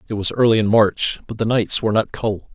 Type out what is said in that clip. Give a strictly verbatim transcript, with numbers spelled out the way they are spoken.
It was early in March, but the nights were not cold.